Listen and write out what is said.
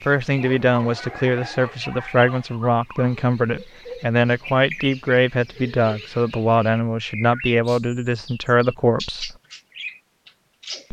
First thing to be done was to clear the surface of the fragments of rock that encumbered it, and then a quite deep grave had to be dug so that the wild animals should not be able to disinter the corpse.